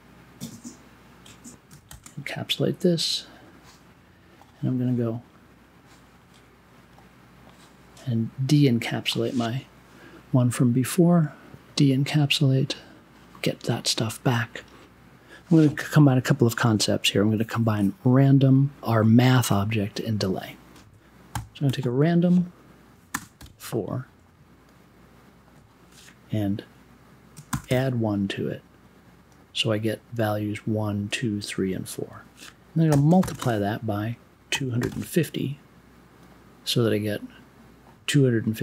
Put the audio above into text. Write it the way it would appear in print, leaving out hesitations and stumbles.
Encapsulate this, and I'm going to go and de-encapsulate my one from before. De-encapsulate, get that stuff back. I'm going to combine a couple of concepts here. I'm going to combine random, our math object, and delay. So I'm going to take a random 4 and add 1 to it. So I get values 1, 2, 3, and 4. And I'm going to multiply that by 250 so that I get 250